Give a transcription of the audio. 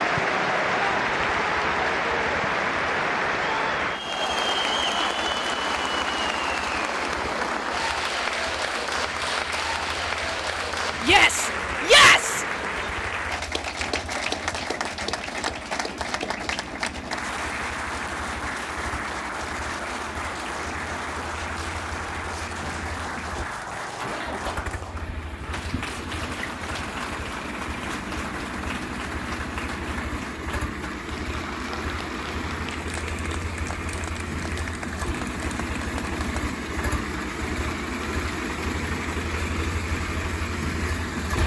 Yes! Yes!